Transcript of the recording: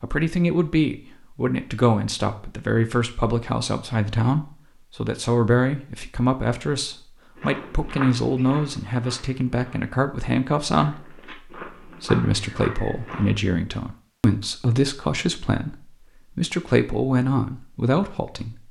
A pretty thing it would be, wouldn't it, to go and stop at the very first public house outside the town, so that Sowerberry, if he come up after us, might poke in his old nose and have us taken back in a cart with handcuffs on?" said Mr. Claypole in a jeering tone. Of this cautious plan, Mr. Claypole went on, without halting,